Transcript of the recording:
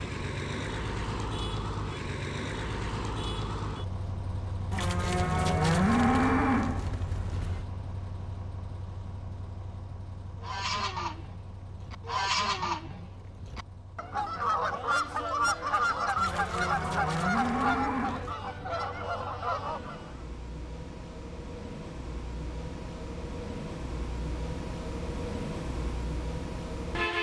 (no speech)